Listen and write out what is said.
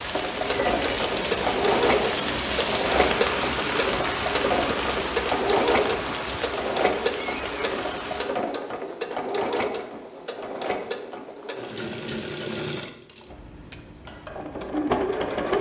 (no speech)